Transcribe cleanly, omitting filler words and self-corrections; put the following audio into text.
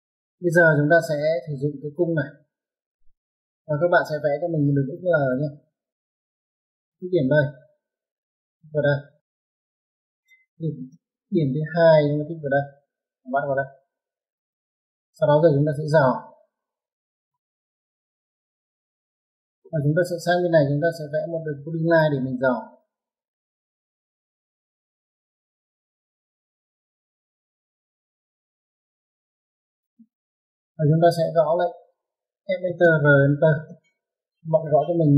Bây giờ chúng ta sẽ sử dụng cái cung này và các bạn sẽ vẽ cho mình một đường XL nhé. Cái điểm đây vào đây, điểm thứ hai chúng ta tích vào đây, bắt vào đây. Sau đó rồi chúng ta sẽ dò và chúng ta sẽ sang bên này, chúng ta sẽ vẽ một đường coding line để mình dò. Và chúng ta sẽ gõ lệnh F Enter R Enter, bạn gõ cho mình